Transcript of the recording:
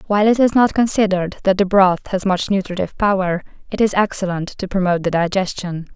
While it is not considered that the broth has much nutritive power, it is excellent to promote the digestion.